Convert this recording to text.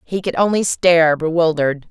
He could only stare, bewildered.